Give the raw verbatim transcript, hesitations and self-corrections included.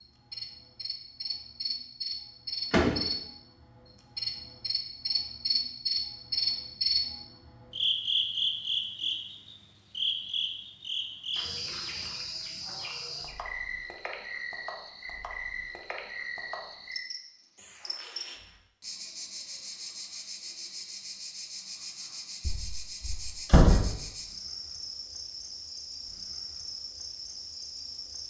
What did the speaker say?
(no speech)